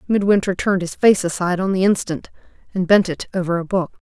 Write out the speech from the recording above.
Midwinter turned his face aside on the instant, and bent it over a book.